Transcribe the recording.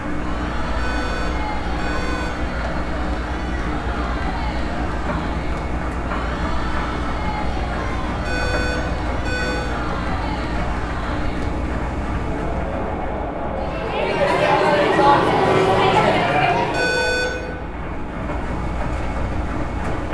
(no speech)